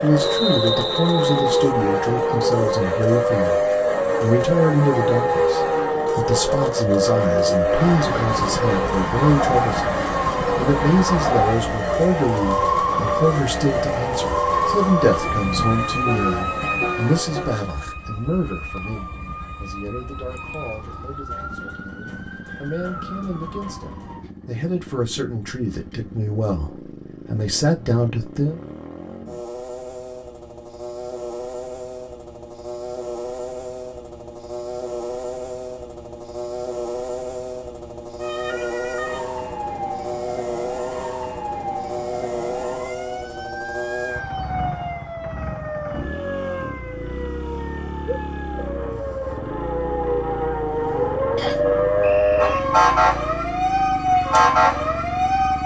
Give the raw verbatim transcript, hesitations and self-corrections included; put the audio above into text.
It is true that the corners of the studio drape themselves in grey film and retired into the darkness, that the spots in his eyes and pains across his head were very troublesome, and that Maisie's letters were harder and harder still to answer. Sudden death comes home too nearly, and this is battle and murder for me. As he entered the dark hall that led to the consulting room, a man cannoned against him. They headed for a certain tree that Dick knew well, and they sat down to thin.